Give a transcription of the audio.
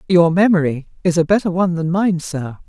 Your memory is a better one than mine, sir.